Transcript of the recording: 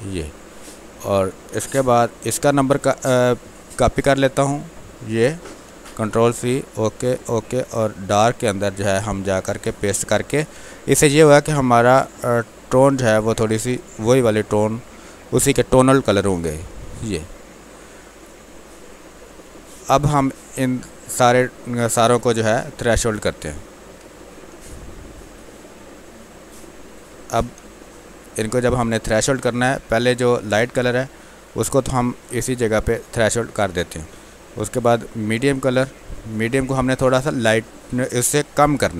ये, और इसके बाद इसका नंबर का कॉपी कर लेता हूँ, ये Ctrl+C, ओके ओके, और डार्क के अंदर जो है हम जा कर के पेस्ट करके, इससे ये हुआ कि हमारा टोन जो है वो थोड़ी सी वही वाली टोन, उसी के टोनल कलर होंगे ये। अब हम इन सारों को जो है थ्रेशोल्ड करते हैं। अब इनको जब हमने थ्रेशोल्ड करना है, पहले जो लाइट कलर है उसको तो हम इसी जगह पे थ्रेशोल्ड कर देते हैं। उसके बाद मीडियम कलर, मीडियम को हमने थोड़ा सा लाइट इससे कम करना है।